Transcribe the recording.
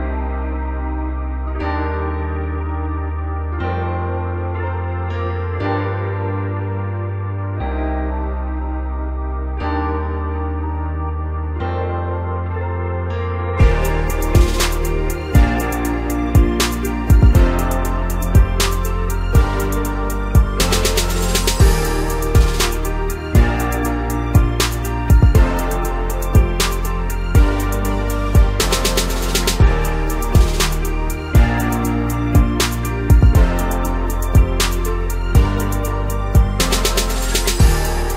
(no speech)